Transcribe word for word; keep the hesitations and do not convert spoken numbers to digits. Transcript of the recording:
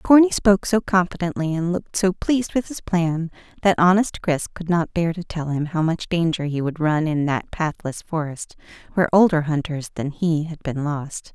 Corny spoke so confidently and looked so pleased with his plan that Honest Chris could not bear to tell him how much danger he would run in that pathless forest, where older hunters than he had been lost.